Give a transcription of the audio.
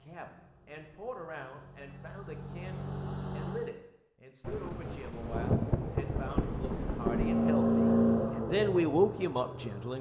cab and pulled around and found the can and lit it and stood over Jim a while and found him looking hearty and healthy. And then we woke him up, gentlemen.